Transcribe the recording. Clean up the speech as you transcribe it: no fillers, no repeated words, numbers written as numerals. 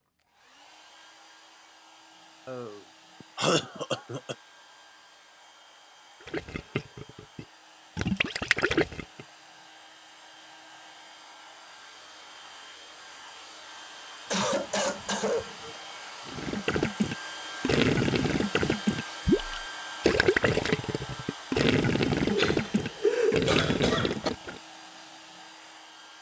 Oh.